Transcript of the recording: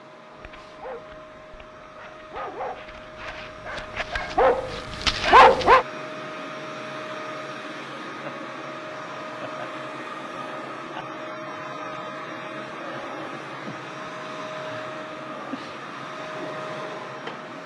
(no speech)